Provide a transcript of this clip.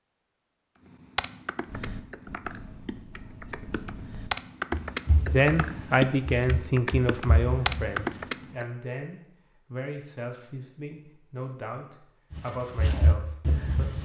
Then I began thinking of my own friends, and then, very selfishly, no doubt, about myself.